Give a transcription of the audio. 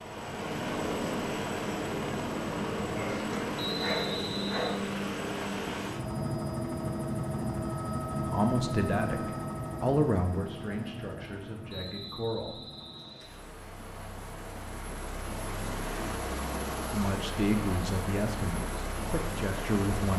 Almost didactic. All around were strange structures of jagged coral. Much the igloos of the Eskimos. Quick gesture with one